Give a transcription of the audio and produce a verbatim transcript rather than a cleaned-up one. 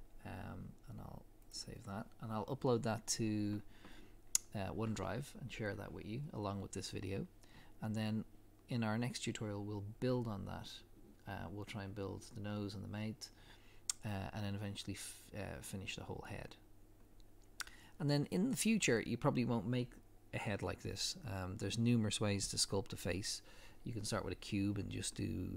um, and I'll save that, and I'll upload that to uh, OneDrive and share that with you along with this video. And then in our next tutorial we'll build on that. Uh, we'll try and build the nose and the mouth, uh, and then eventually f uh, finish the whole head. And then in the future you probably won't make a head like this. Um, there's numerous ways to sculpt a face. You can start with a cube and just do